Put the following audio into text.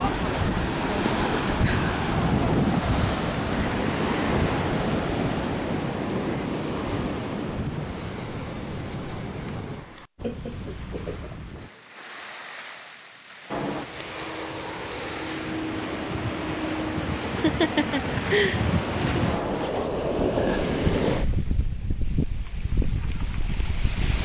(no speech)